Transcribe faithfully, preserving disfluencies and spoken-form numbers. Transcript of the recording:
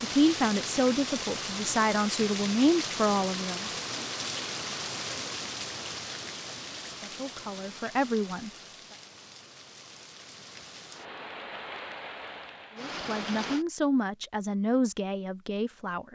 The queen found it so difficult to decide on suitable names for all of them. Special color for everyone. Looked like nothing so much as a nosegay of gay flowers.